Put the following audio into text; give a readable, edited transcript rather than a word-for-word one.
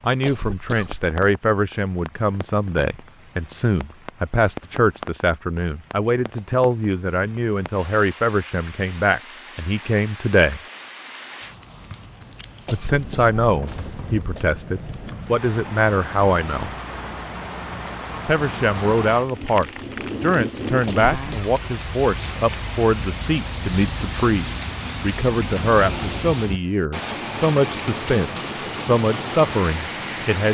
I knew from Trench that Harry Feversham would come someday, and soon. I passed the church this afternoon. I waited to tell you that I knew until Harry Feversham came back, and he came today. But since I know, he protested, what does it matter how I know? Feversham rode out of the park. Durrance turned back and walked his horse up toward the seat beneath the tree, recovered to her after so many years, so much suspense, so much suffering. It had